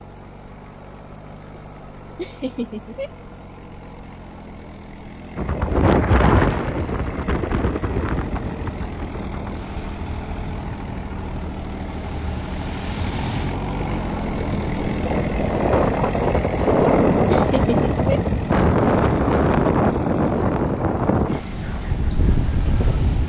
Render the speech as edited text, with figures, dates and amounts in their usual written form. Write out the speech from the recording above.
(no speech)